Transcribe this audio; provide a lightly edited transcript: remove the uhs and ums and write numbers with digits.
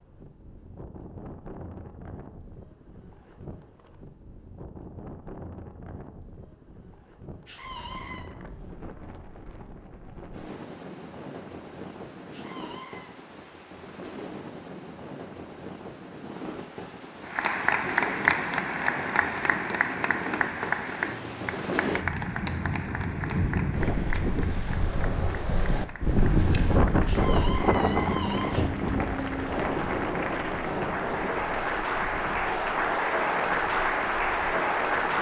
(no speech)